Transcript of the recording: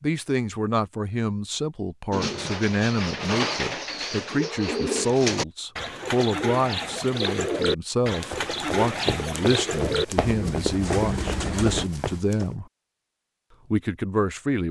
These things were not for him simple parts of inanimate nature, but creatures with souls, full of life similar to himself, watching and listening to him as he watched and listened to them. We could converse freely